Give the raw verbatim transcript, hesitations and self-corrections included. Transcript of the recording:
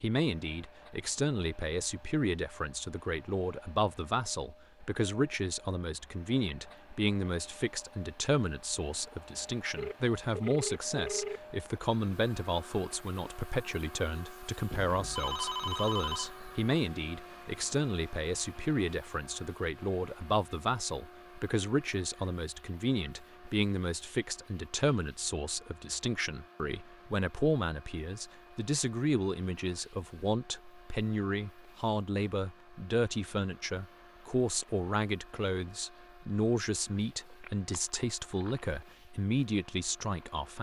He may indeed externally pay a superior deference to the great lord above the vassal, because riches are the most convenient, being the most fixed and determinate source of distinction. They would have more success if the common bent of our thoughts were not perpetually turned to compare ourselves with others. He may indeed externally pay a superior deference to the great lord above the vassal, because riches are the most convenient, being the most fixed and determinate source of distinction. When a poor man appears, the disagreeable images of want, penury, hard labor, dirty furniture, coarse or ragged clothes, nauseous meat, and distasteful liquor immediately strike our fancy.